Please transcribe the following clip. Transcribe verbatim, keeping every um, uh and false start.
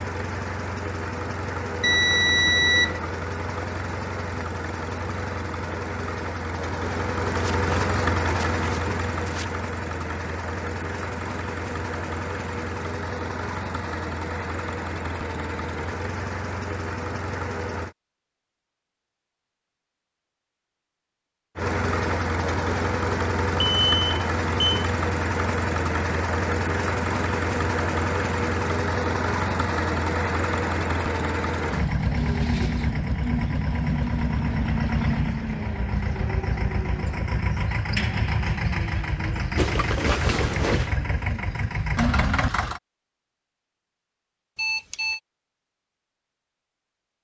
(no speech)